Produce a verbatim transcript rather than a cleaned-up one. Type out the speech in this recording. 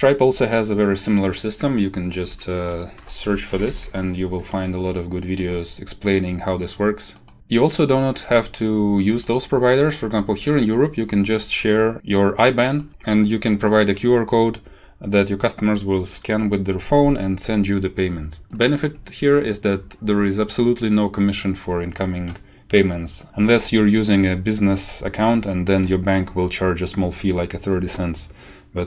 Stripe also has a very similar system. You can just uh, search for this and you will find a lot of good videos explaining how this works. You also do not have to use those providers. For example, here in Europe, you can just share your I B A N and you can provide a Q R code that your customers will scan with their phone and send you the payment. Benefit here is that there is absolutely no commission for incoming payments, unless you're using a business account, and then your bank will charge a small fee like a thirty cents. But